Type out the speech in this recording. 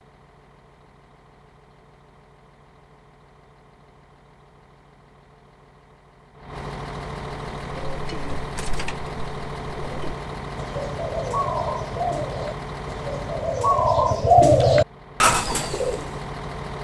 (no speech)